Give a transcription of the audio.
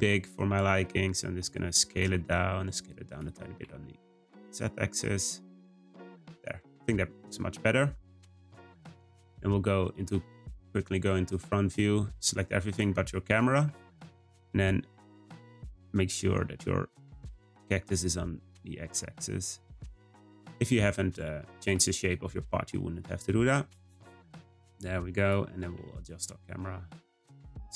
big for my liking, so I'm just gonna scale it down a tiny bit on the Z-axis. There, I think that's much better. And we'll quickly go into front view, select everything but your camera, and then make sure that your cactus is on the X-axis. If you haven't changed the shape of your part, you wouldn't have to do that. There we go, and then we'll adjust our camera